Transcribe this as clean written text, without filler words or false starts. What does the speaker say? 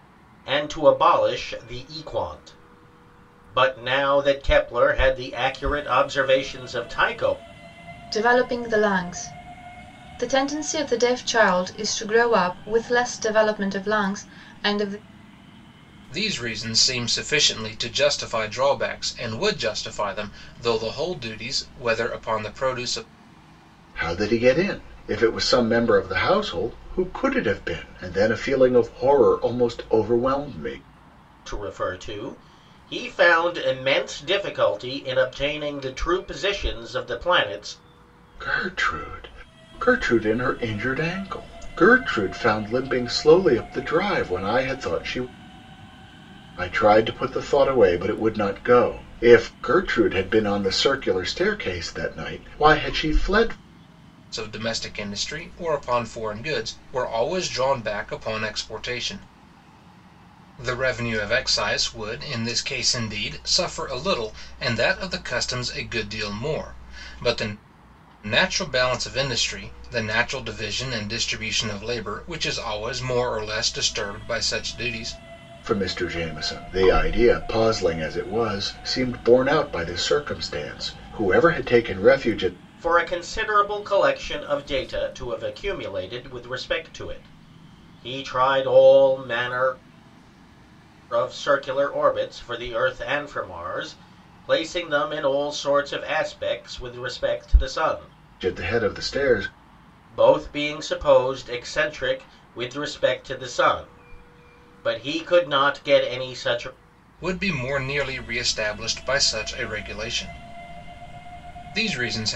and to abolish the equant. But now that Kepler had the accurate observations of Tycho, developing the lungs. The tendency of the deaf child is to grow up with less development of lungs and of These reasons seem sufficiently to justify drawbacks, and would justify them, though the whole duties, whether upon the produce of... How did he get in? If it was some member of the household, who could it have been? And then a feeling of horror almost overwhelmed me. To refer to, he found immense difficulty in obtaining the true positions of the planets. Gertrude in her injured ankle. Gertrude found limping slowly up the drive when I had thought she... I tried to put the thought away, but it would not go. If Gertrude had been on the circular staircase that night, why had she fled? Of domestic industry or upon foreign goods were always drawn back upon exportation. The revenue of excise would, in this case indeed, suffer a little, and that of the customs a good deal more. But the natural balance of industry, the natural division and distribution of labor, which is always more or less disturbed by such duties. For Mr. Jameson, the idea, puzzling as it was, seemed borne out by this circumstance. Whoever had taken refuge at... For a considerable collection of data to have accumulated with respect to it. He tried all manner of circular orbits for the Earth and for Mars, placing them in all sorts of aspects with respect to the Sun. At the head of the stairs, both being supposed eccentric with respect to the Sun. But he could not get any such... would be more nearly re-established by such a regulation. These reasons